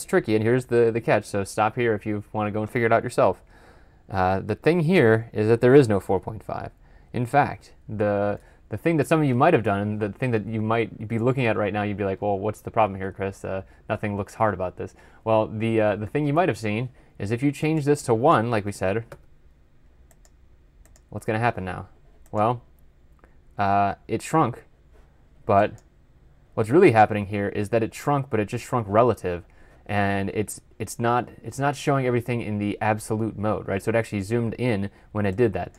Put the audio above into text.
It's tricky, and here's the catch, so stop here if you want to go and figure it out yourself. The thing here is that there is no 4.5. In fact, the thing that some of you might have done, and the thing that you might be looking at right now, you'd be like, well, what's the problem here, Chris? Nothing looks hard about this. Well, the thing you might have seen is if you change this to 1, like we said, what's going to happen now? Well, it shrunk, but what's really happening here is that it shrunk, but it just shrunk relative, and it's not showing everything in the absolute mode, right? So it actually zoomed in when it did that.